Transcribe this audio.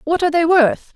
What are they worth?